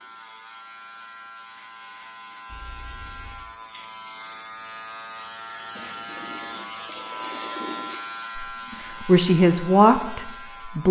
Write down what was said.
where she has walked